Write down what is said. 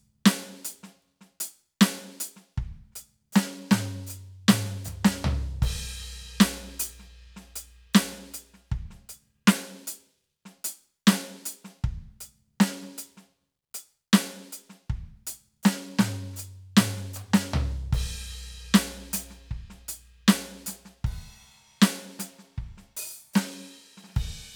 (no speech)